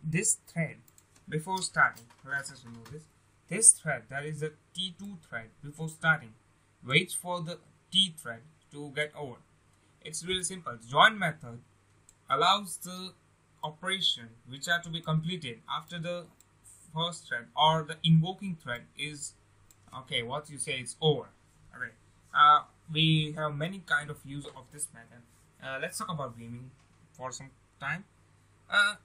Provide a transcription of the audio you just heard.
this thread, before starting, let's just remove this. This thread, that is the T2 thread, before starting, waits for the T thread to get over. It's really simple. Join method allows the operation which are to be completed after the first thread or the invoking thread is okay. What you say, it's over. Okay. We have many kind of use of this method. Let's talk about gaming for some time.